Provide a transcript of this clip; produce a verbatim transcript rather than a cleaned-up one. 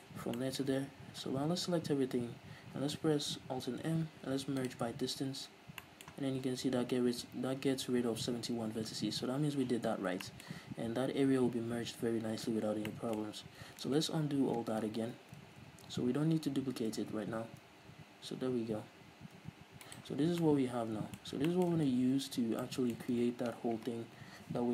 From there to there. So now let's select everything and let's press Alt and M and let's merge by distance, and then you can see that get rid that gets rid of seventy-one vertices. So that means we did that right, and that area will be merged very nicely without any problems. So let's undo all that again, so we don't need to duplicate it right now. So there we go. So this is what we have now. So this is what we're going to use to actually create that whole thing that we